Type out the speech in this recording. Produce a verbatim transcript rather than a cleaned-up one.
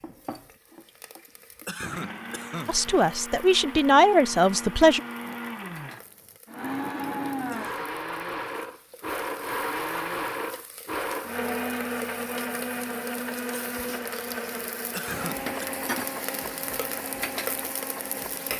To us that we should deny ourselves the pleasure.